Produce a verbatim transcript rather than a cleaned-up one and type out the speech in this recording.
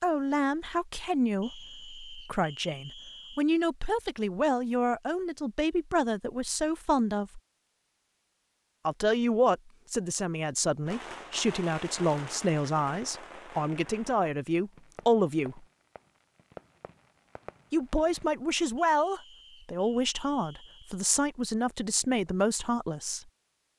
"Oh, Lamb, how can you?" cried Jane, "when you know perfectly well you're our own little baby brother that we're so fond of." "I'll tell you what," said the Psammead suddenly, shooting out its long snail's eyes. "I'm getting tired of you. All of you." "You boys might wish as well." They all wished hard, for the sight was enough to dismay the most heartless.